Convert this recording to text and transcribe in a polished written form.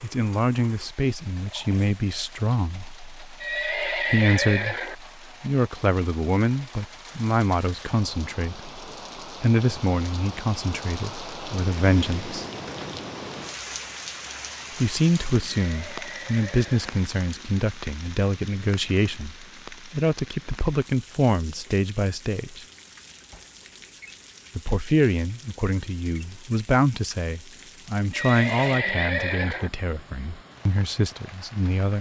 It's enlarging the space in which you may be strong." He answered, "You're a clever little woman, but my motto's concentrate." And this morning he concentrated with a vengeance. You seem to assume, when a business concern is conducting a delicate negotiation, it ought to keep the public informed stage by stage. The Porphyrion, according to you, was bound to say, "I'm trying all I can to get into the terra frame," and her sisters in the other